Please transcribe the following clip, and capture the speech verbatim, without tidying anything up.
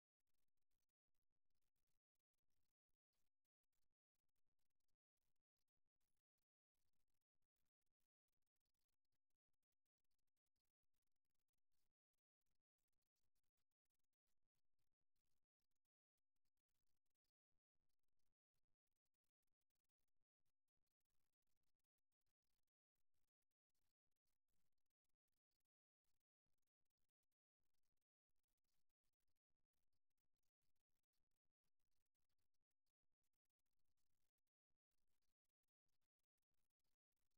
(no speech)